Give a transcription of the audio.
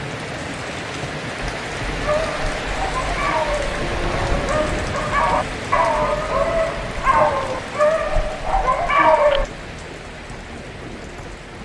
(no speech)